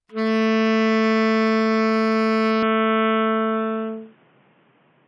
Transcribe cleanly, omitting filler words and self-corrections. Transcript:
(no speech)